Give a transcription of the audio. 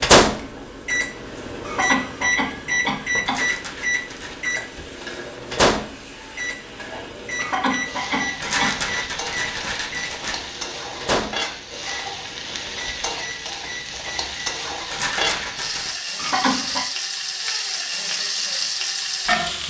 (no speech)